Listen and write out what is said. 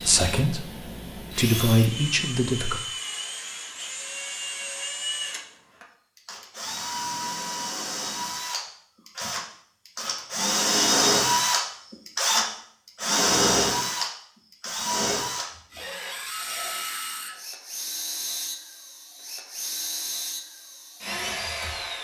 Second, to divide each of the difficult.